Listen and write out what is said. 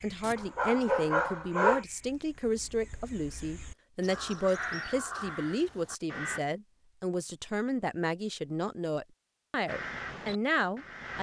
and hardly anything could be more distinctly characteristic of Lucy than that she both implicitly believed what Stephen said and was determined that Maggie should not know it. And now,